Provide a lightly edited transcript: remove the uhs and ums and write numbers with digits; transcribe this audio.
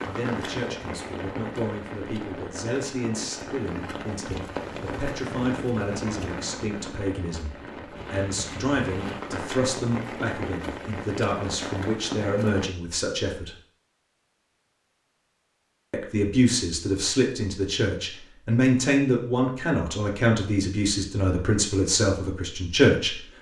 Then the church conspired, not boring for the people, but zealously instilling into them the petrified formalities of extinct paganism, and striving to thrust them back again into the darkness from which they are emerging with such effort. The abuses that have slipped into the church, and maintain that one cannot, on account of these abuses, deny the principle itself of a Christian church,